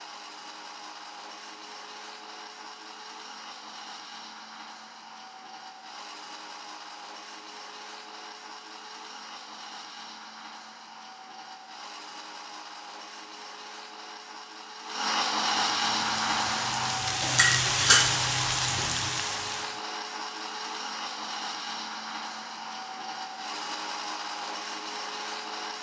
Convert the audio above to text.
(no speech)